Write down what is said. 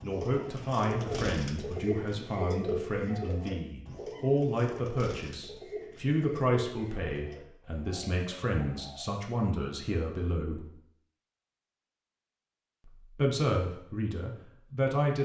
nor hope to find a friend but who has found a friend in thee. All like the purchase, few the price will pay, and this makes friends such wonders here below. Observe, reader, that I did